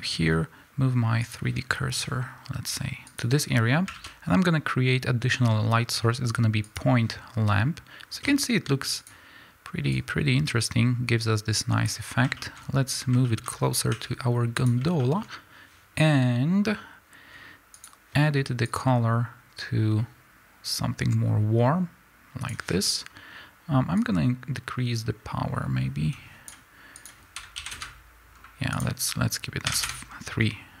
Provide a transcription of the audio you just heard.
here, move my 3D cursor, let's say, to this area, and I'm going to create additional light source. It's going to be point lamp. So you can see it looks pretty interesting, gives us this nice effect. Let's move it closer to our gondola and edit the color to something more warm, like this. I'm going to decrease the power, maybe. Yeah, let's keep it as 3